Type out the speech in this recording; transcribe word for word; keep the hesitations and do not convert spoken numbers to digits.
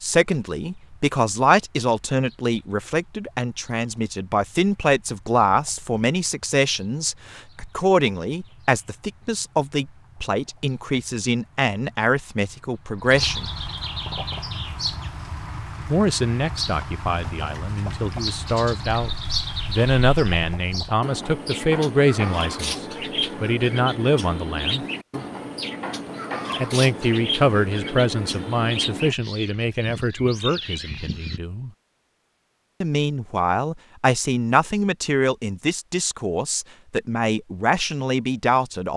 Secondly, because light is alternately reflected and transmitted by thin plates of glass for many successions, accordingly, as the thickness of the plate increases in an arithmetical progression. Morrison next occupied the island until he was starved out. Then another man named Thomas took the fatal grazing license, but he did not live on the land. At length he recovered his presence of mind sufficiently to make an effort to avert his impending doom. Meanwhile, I see nothing material in this discourse that may rationally be doubted